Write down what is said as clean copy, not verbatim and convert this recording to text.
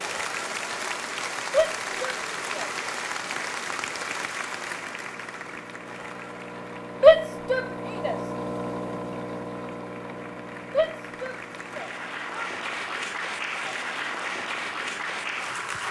(no speech)